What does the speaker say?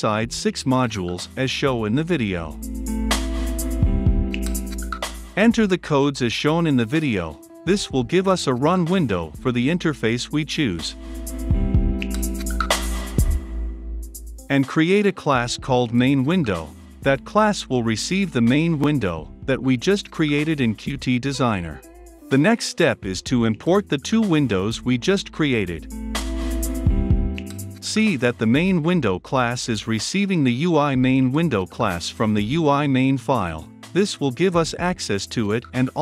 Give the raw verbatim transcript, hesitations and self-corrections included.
inside six modules as shown in the video. Enter the codes as shown in the video. This will give us a run window for the interface we choose. And create a class called main window. That class will receive the main window that we just created in Qt Designer. The next step is to import the two windows we just created. See that the main window class is receiving the U I main window class from the U I main file. This will give us access to it and